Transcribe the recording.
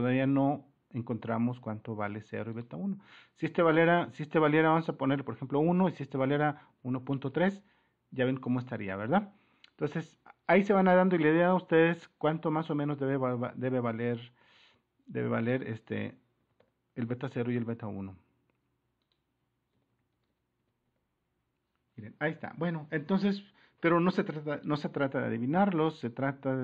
todavía no encontramos cuánto vale 0 y beta 1. Si este valiera, vamos a poner por ejemplo 1, y si este valiera 1.3, ya ven cómo estaría, ¿verdad? Entonces, ahí se van dando idea a ustedes cuánto más o menos debe valer el beta 0 y el beta 1. Miren, ahí está. Bueno, entonces, pero no se trata de adivinarlos, se trata